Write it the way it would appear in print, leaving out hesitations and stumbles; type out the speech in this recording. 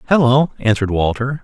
"Hello," answered Walter.